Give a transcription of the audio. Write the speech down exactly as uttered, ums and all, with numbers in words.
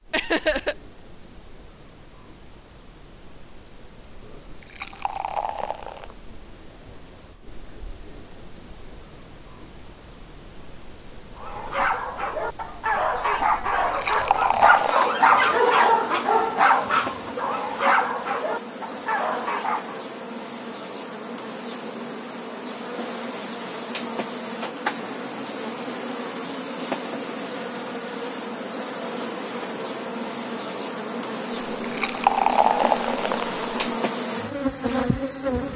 (no speech)